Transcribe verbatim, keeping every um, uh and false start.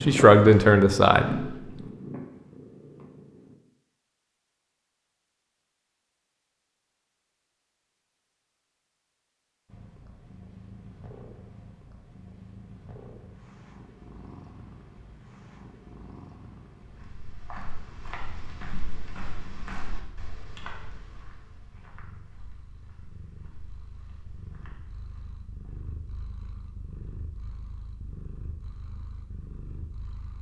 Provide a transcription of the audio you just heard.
She shrugged and turned aside.